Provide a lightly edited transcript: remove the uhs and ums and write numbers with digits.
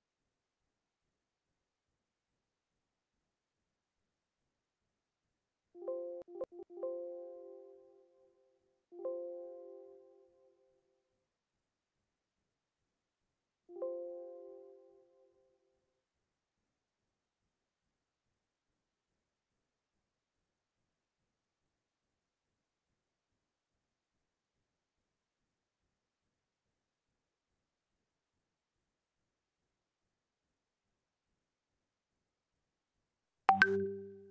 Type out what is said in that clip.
(no speech)